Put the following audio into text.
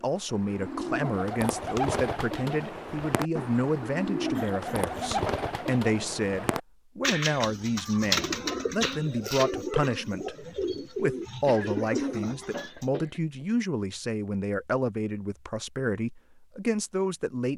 also made a clamor against those that pretended he would be of no advantage to their affairs. And they said, "Where now are these men? Let them be brought to punishment," with all the like things that multitudes usually say when they are elevated with prosperity against those that late